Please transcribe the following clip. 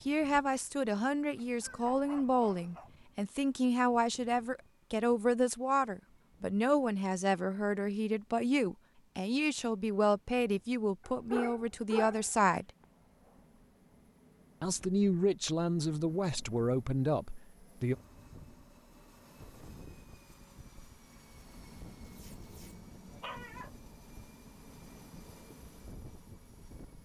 Here have I stood 100 years calling and bawling, and thinking how I should ever get over this water. But no one has ever heard or heeded but you, and you shall be well paid if you will put me over to the other side." As the new rich lands of the west were opened up, the